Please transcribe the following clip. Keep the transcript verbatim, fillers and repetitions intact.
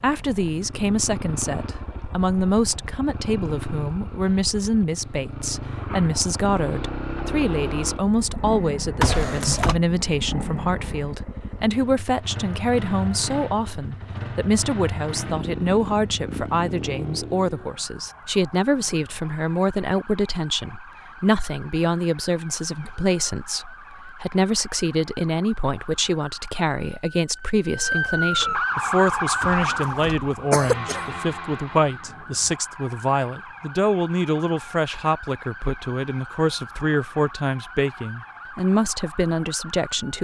After these came a second set, among the most come at table of whom were Missus and Miss Bates, and Missus Goddard, three ladies almost always at the service of an invitation from Hartfield, and who were fetched and carried home so often that Mister Woodhouse thought it no hardship for either James or the horses. She had never received from her more than outward attention, nothing beyond the observances of complaisance, had never succeeded in any point which she wanted to carry against previous inclination. The fourth was furnished and lighted with orange, the fifth with white, the sixth with violet. The dough will need a little fresh hop liquor put to it in the course of three or four times baking, and must have been under subjection to